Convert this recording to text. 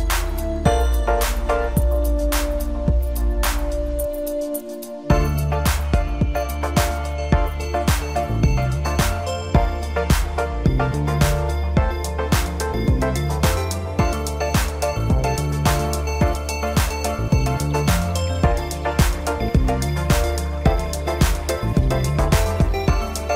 (no speech)